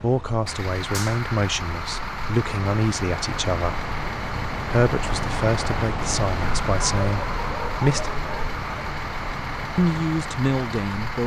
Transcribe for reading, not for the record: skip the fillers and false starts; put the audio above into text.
4 castaways remained motionless, looking uneasily at each other. Herbert was the first to break the silence by saying, "Mr. used Mildane